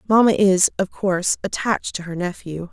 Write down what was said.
Mama is, of course, attached to her nephew.